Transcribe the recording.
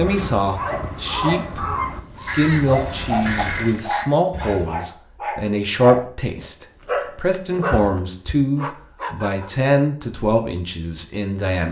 Semi-soft sheep skim milk cheese with small holes and a sharp taste. Preston forms 2 by 10 to 12 inches in diameter.